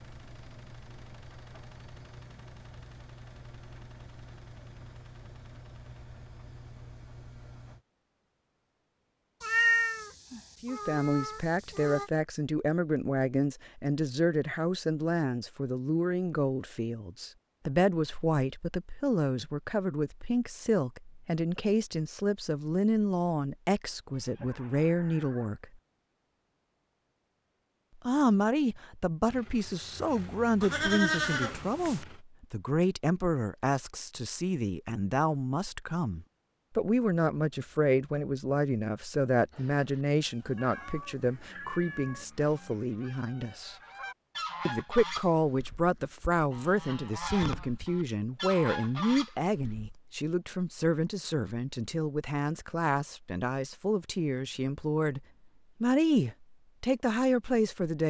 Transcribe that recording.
Few families packed their effects into emigrant wagons and deserted house and lands for the luring gold fields. The bed was white, but the pillows were covered with pink silk and encased in slips of linen lawn, exquisite with rare needlework. "Ah, Marie, the butter piece is so grand it brings us into trouble. The great emperor asks to see thee, and thou must come." But we were not much afraid when it was light enough so that imagination could not picture them creeping stealthily behind us. With the quick call which brought the Frau Wirth into the scene of confusion, where, in mute agony, she looked from servant to servant until, with hands clasped and eyes full of tears, she implored, "Marie, take the higher place for the day.